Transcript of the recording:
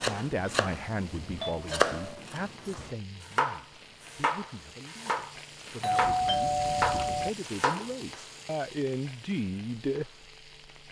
And as my hand would be falling too, at the same rate, it would never leave it. Without it, competitive in the race. Indeed.